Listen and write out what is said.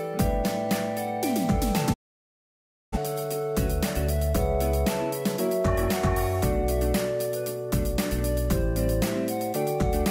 (no speech)